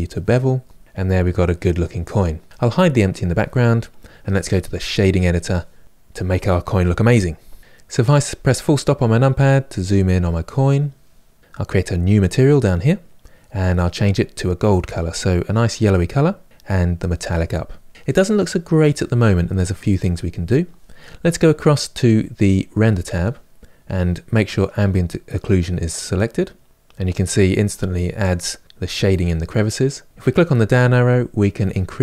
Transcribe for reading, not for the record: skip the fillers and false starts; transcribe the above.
to bevel, and there we've got a good looking coin. I'll hide the empty in the background, and let's go to the shading editor to make our coin look amazing. So if I press full stop on my numpad to zoom in on my coin, I'll create a new material down here, and I'll change it to a gold color, so a nice yellowy color, and the metallic up. It doesn't look so great at the moment, and there's a few things we can do. Let's go across to the render tab and make sure ambient occlusion is selected, and you can see instantly it adds the shading in the crevices. If we click on the down arrow, we can increase